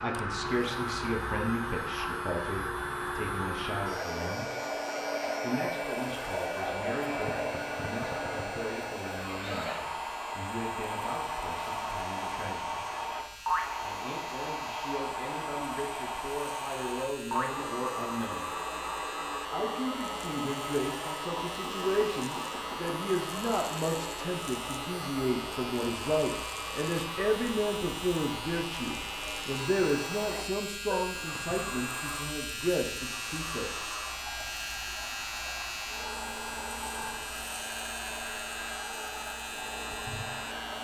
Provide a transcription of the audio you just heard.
I can scarcely see a friendly fish, she faltered, taking a shot at the rim. The next police call was Mary Gray, a mental employee for the Marine, and who had been about the place at the time of the tragedy. I ain't going to shield anybody rich or poor, either well known or unknown. I can see that Grace in such a situation that he is not much tempted to deviate from what is right, and as every man prefers virtue, when there is not some strong incitement to transgress its precepts.